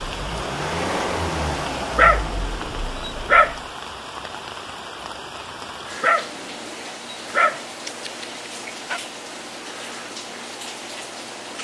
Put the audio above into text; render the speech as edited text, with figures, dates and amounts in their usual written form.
(no speech)